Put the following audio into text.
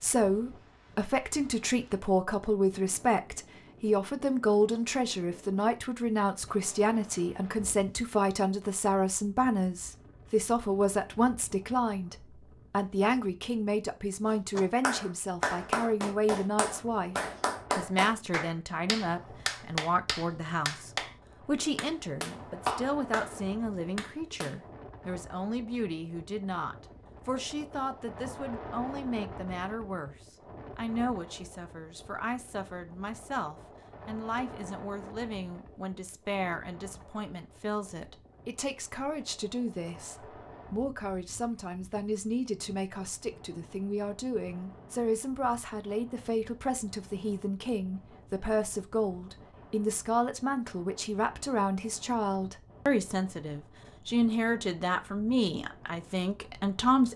So, affecting to treat the poor couple with respect, he offered them gold and treasure if the knight would renounce Christianity and consent to fight under the Saracen banners. This offer was at once declined, and the angry king made up his mind to revenge himself by carrying away the knight's wife. His master then tied him up and walked toward the house, which he entered, but still without seeing a living creature. There was only Beauty who did not, for she thought that this would only make the matter worse. I know what she suffers, for I suffered myself, and life isn't worth living when despair and disappointment fills it. It takes courage to do this. More courage sometimes than is needed to make us stick to the thing we are doing. Sir Isumbras had laid the fatal present of the heathen king, the purse of gold, in the scarlet mantle which he wrapped around his child. Very sensitive. She inherited that from me, I think, and Tom's